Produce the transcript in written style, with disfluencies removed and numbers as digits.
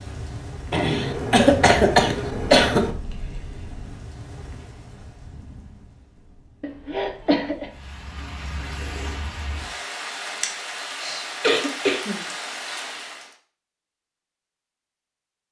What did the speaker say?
(no speech)